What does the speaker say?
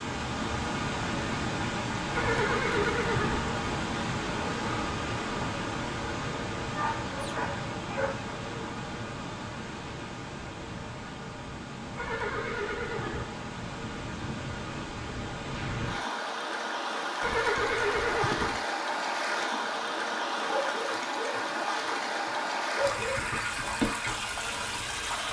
(no speech)